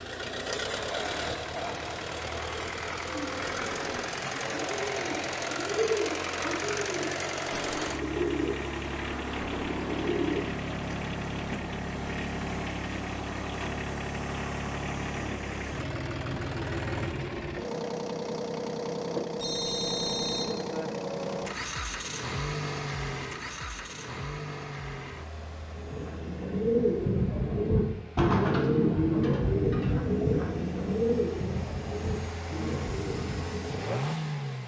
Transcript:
(no speech)